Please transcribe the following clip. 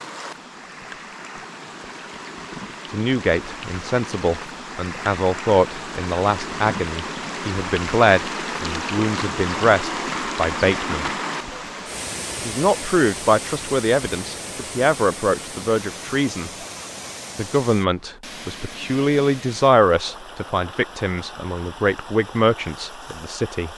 To Newgate, insensible, and, as all thought, in the last agony, he had been bled, and his wounds had been dressed by Bateman. It is not proved by trustworthy evidence that he ever approached the verge of treason. The government was peculiarly desirous to find victims among the great Whig merchants of the city.